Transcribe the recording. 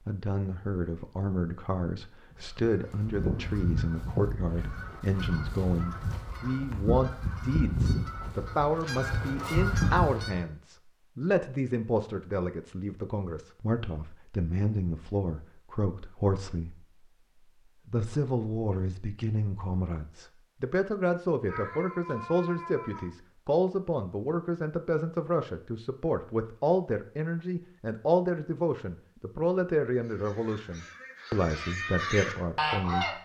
A dung herd of armored cars stood under the trees in the courtyard, engines going. We want deeds. The power must be in our hands. Let these impostor delegates leave the Congress. Martov, demanding the floor, croaked hoarsely. The civil war is beginning, comrades. The Petrograd Soviet of Workers' and Soldiers' Deputies calls upon the workers and the peasants of Russia to support with all their energy and all their devotion the proletarian revolution. Realizes that there are only